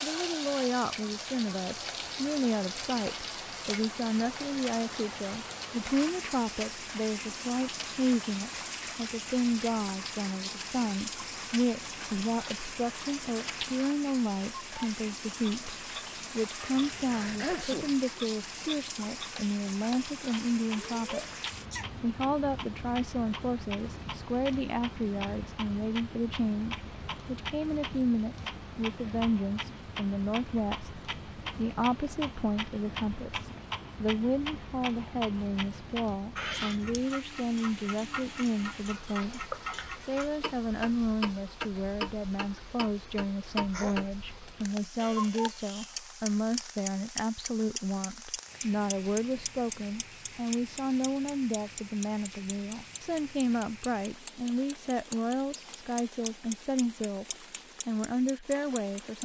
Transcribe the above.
The little Loriotte was astern of us, nearly out of sight, but we saw nothing of the Ayacucho. Between the tropics there is a slight haziness, like a thin gauze thrown over the sun, which, without obstructing or obscuring the light, tempers the heat, which comes down with perpendicular fierceness in the Atlantic and Indian tropics. We hauled up the trysail and courses, squared the after yards, and waited for the change, which came in a few minutes, with a vengeance, from the north west, the opposite point of the compass. The wind had hauled ahead during the squall, and we were standing directly in for the point. Sailors have an unwillingness to wear a dead man's clothes during the same voyage, and they seldom do so, unless they are in absolute want. Not a word was spoken, and we saw no one on deck but the man at the wheel. The sun came up bright, and we set royals, skysails, and studding sails, and were under fair way for some